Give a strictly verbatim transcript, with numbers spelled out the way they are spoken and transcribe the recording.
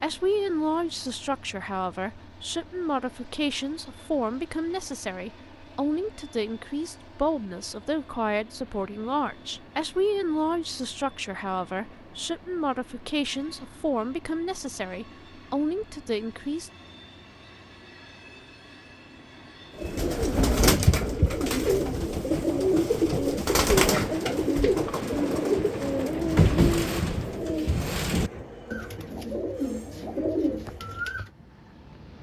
As we enlarge the structure, however, certain modifications of form become necessary, owing to the increased boldness of the required supporting arch. As we enlarge the structure, however, certain modifications of form become necessary, owing to the increased